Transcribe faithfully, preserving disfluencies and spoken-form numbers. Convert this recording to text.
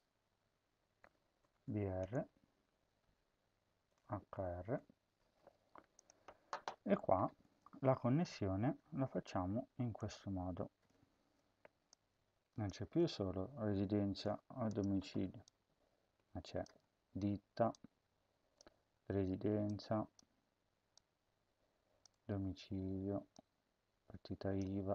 br hr e qua la connessione la facciamo in questo modo. Non c'è più solo residenza o domicilio, ma c'è ditta, residenza, domicilio, partita I V A,